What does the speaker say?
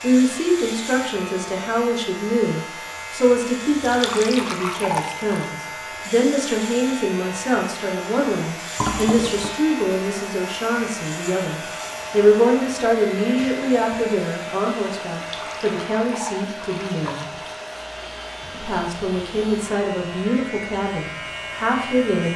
We received instructions as to how we should move, so as to keep out of range of each other's guns. Then Mr. Haynes and myself started one way, and Mr. Struble and Mrs. O'Shaughnessy the other. They were going to start immediately after dinner, on horseback, for the county seat to be married. Passed when we came in sight of a beautiful cabin, half hidden in a